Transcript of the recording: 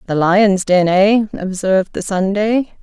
The lion's den, eh? Observed the Sunday.